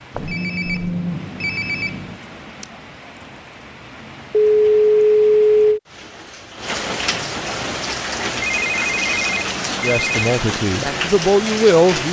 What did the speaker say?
Yes, the multitude. Back to the bowl you will.